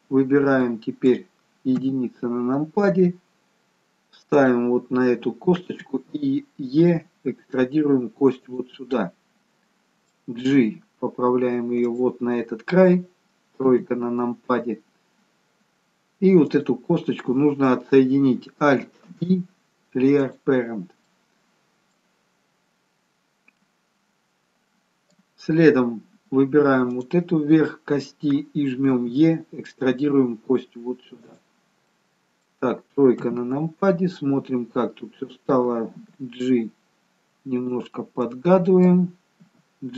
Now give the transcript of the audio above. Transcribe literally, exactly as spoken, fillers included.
Выбираем теперь единицы на нампаде. Ставим вот на эту косточку и E экстрадируем кость вот сюда. G поправляем ее вот на этот край. Тройка на нампаде. И вот эту косточку нужно отсоединить Alt и Clear Parent. Следом выбираем вот эту верх кости и жмем E, экстрадируем кость вот сюда. Так, тройка на нампаде, смотрим, как тут все стало. G немножко подгадываем.